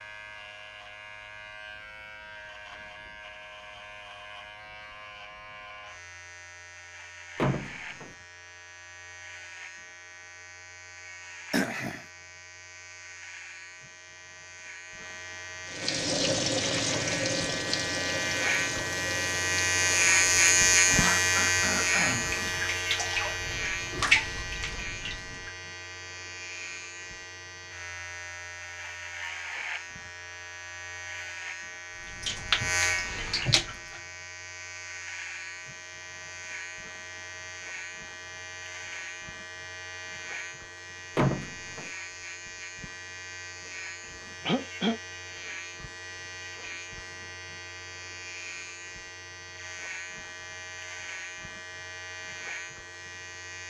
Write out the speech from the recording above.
(no speech)